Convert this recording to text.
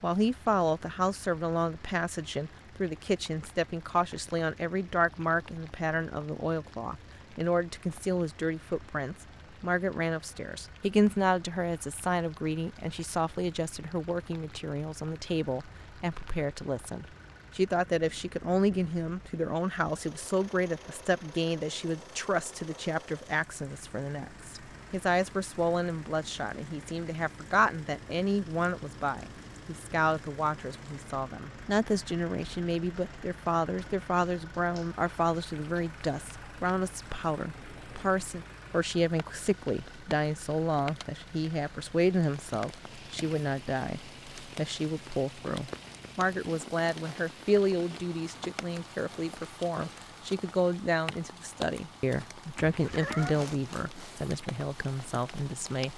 while he followed, the house servant along the passage and through the kitchen, stepping cautiously on every dark mark in the pattern of the oilcloth, in order to conceal his dirty footprints. Margaret ran upstairs. Higgins nodded to her as a sign of greeting, and she softly adjusted her working materials on the table and prepared to listen. She thought that if she could only get him to their own house, it was so great a step gained that she would trust to the chapter of accents for the next. His eyes were swollen and bloodshot, and he seemed to have forgotten that anyone was by. He scowled at the watchers when he saw them. Not this generation, maybe, but their fathers brown our fathers to the very dust, brown as powder. Parson, for she had been sickly, dying so long that he had persuaded himself she would not die, that she would pull through. Margaret was glad when her filial duties strictly and carefully performed, she could go down into the study. Here, the drunken infidel weaver, said Mr. Hill to himself in dismay.